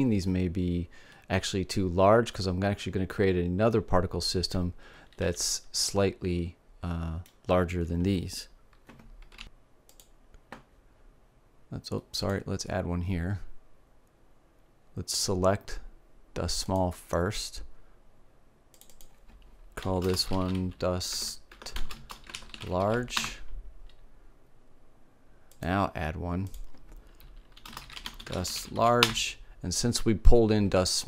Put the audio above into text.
These may be actually too large because I'm actually going to create another particle system that's slightly larger than these. Let's add one here. Let's select dust small first. Call this one dust large. Now add one dust large, and since we pulled in dust